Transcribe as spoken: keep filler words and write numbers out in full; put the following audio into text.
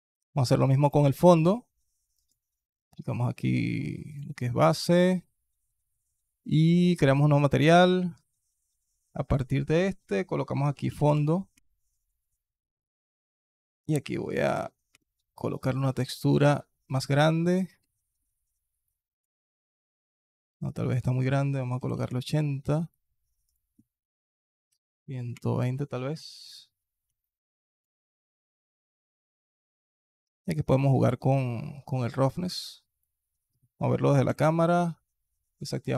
Vamos a hacer lo mismo con el fondo. Clicamos aquí lo que es base. Y creamos un nuevo material. A partir de este, colocamos aquí fondo. Y aquí voy a colocar una textura más grande. No, tal vez está muy grande. Vamos a colocarle ochenta. ciento veinte tal vez. Y aquí podemos jugar con, con el roughness. Vamos a verlo desde la cámara. Desactivamos.